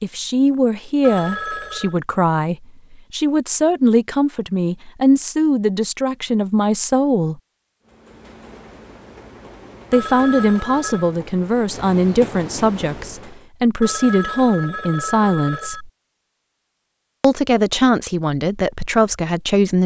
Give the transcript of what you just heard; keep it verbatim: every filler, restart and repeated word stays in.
"If she were here," she would cry, "she would certainly comfort me and soothe the distraction of my soul." They found it impossible to converse on indifferent subjects, and proceeded home in silence. Altogether chance, he wondered, that Petrovska had chosen